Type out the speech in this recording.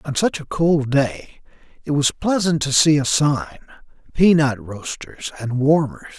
On such a cold day, it was pleasant to see a sign, peanut roasters and warmers.